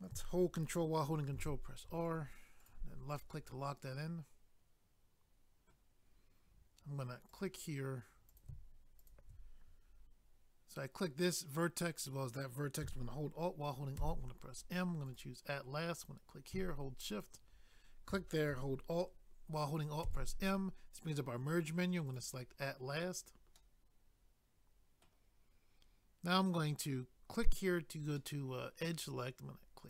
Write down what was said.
Let's hold control while holding control, press R, then left click to lock that in. I'm going to click here. So I click this vertex as well as that vertex. I'm going to hold Alt while holding Alt. I'm going to press M. I'm going to choose at last. I'm going to click here, hold Shift, click there, hold Alt while holding Alt, press M. This brings up our merge menu. I'm going to select at last. Now I'm going to click here to go to edge select. I'm going to click